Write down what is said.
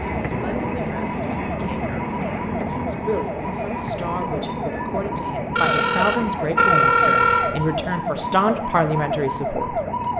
Splendidly dressed, with campgrounds and decorations, brilliant with some star which had been accorded to him by the sovereign's grateful minister in return for staunch parliamentary support.